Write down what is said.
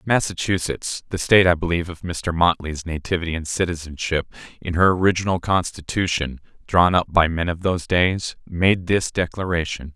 Massachusetts, the state, I believe, of Mr. Motley's nativity and citizenship, in her original constitution, drawn up by men of those days, made this declaration: